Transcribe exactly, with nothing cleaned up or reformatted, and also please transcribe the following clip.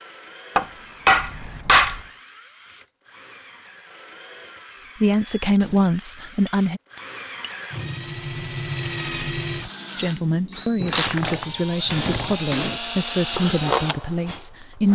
The answer came at once, an unhappy gentleman. The story of the Countess's relations with Quadling, his first confidant of the police. In